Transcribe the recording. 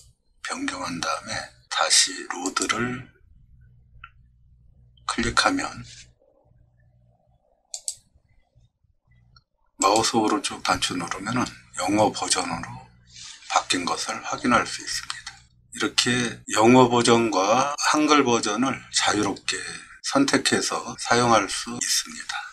변경한 다음에 다시 로드를 클릭하면 마우스 오른쪽 단추 누르면 영어 버전으로 바뀐 것을 확인할 수 있습니다. 이렇게 영어 버전과 한글 버전을 자유롭게 선택해서 사용할 수 있습니다.